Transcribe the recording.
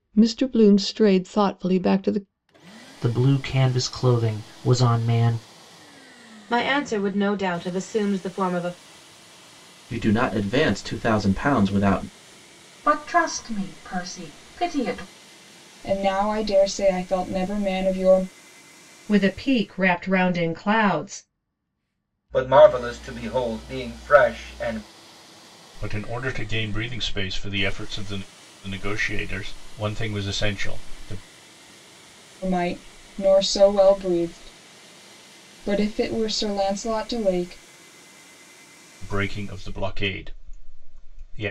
Mr. Bloom strayed thoughtfully back to the blue canvas clothing was on man. My answer would no doubt have assumed the form of a... You do not advance 2,000 pounds without... But trust me, Percy, pity it. And now I dare say I felt never man of your... With a peak wrapped round in clouds. But marvelous to behold, being fresh and... But in order to gain breathing space for the efforts of the negotiators, one thing was essential. Might, nor so well breathed. But if it were Sir Lancelot du Lake... Breaking of the blockade.